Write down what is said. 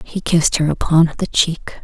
He kissed her upon the cheek.